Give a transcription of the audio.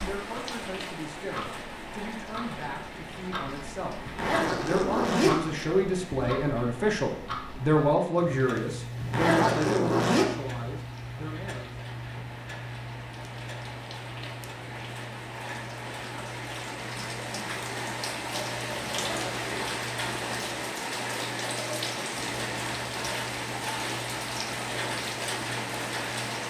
There are like to be stripped, to be turned back to feed on itself. Their art becomes a showy display and artificial. Their wealth luxurious. Their lives sexualized. Their manners.